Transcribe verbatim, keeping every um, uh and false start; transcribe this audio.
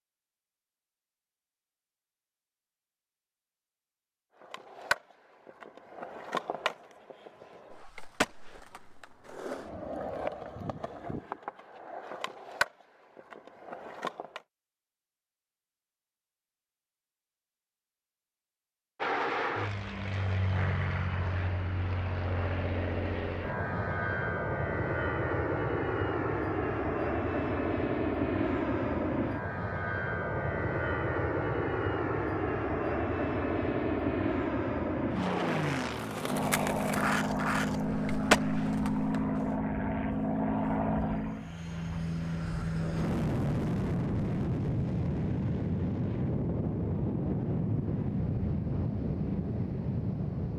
(no speech)